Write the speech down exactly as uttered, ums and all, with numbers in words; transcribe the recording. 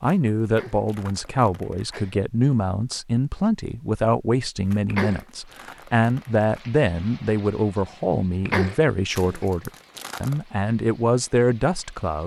I knew that Baldwin's cowboys could get new mounts in plenty without wasting many minutes, and that then they would overhaul me in very short order. And it was their dust cloud